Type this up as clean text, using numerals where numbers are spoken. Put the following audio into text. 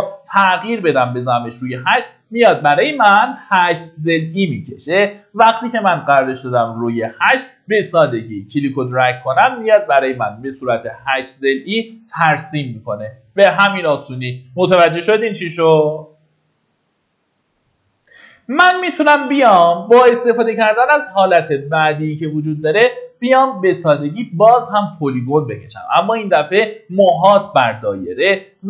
تغییر بدم بزنمش روی 8 میاد برای من 8 ZE میکشه. وقتی که من قرارش دادم روی 8 به سادگی کلیک و درگ کنم میاد برای من به صورت 8 ZE ترسیم میکنه. به همین آسونی. متوجه شدین چی شد؟ من میتونم بیام با استفاده کردن از حالت بعدی که وجود داره بیام به سادگی باز هم پلیگون بکشم، اما این دفعه محاط بر دایره